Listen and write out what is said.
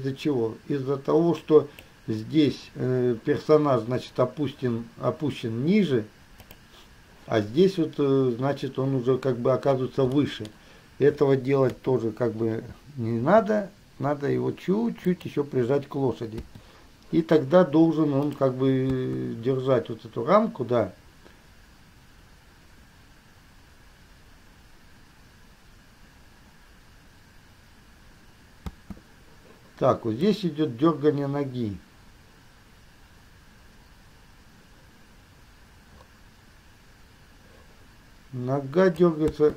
Из-за чего? Из-за того, что здесь персонаж, значит, опущен ниже, а здесь вот, значит, он уже как бы оказывается выше. Этого делать тоже как бы не надо. Надо его чуть-чуть еще прижать к лошади. И тогда должен он как бы держать вот эту рамку, да. Так, вот здесь идет дергание ноги. Нога дергается